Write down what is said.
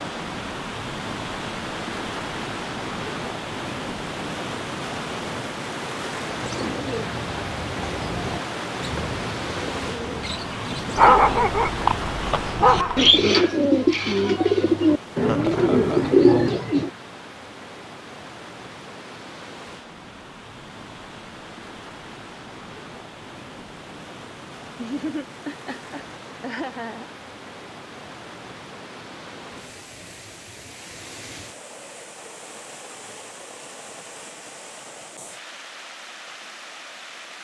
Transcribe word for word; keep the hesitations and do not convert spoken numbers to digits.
(no speech)